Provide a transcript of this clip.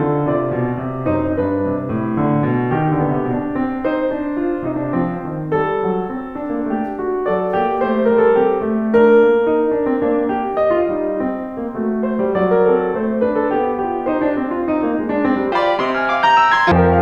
(no speech)